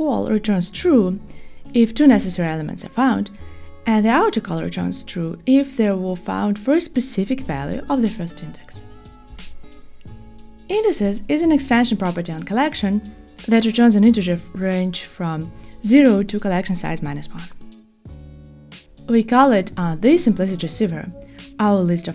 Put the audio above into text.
call returns true if two necessary elements are found, and the outer call returns true if they were found for a specific value of the first index. Indices is an extension property on collection that returns an integer range from 0 to collection size -1. We call it on this implicit receiver our list of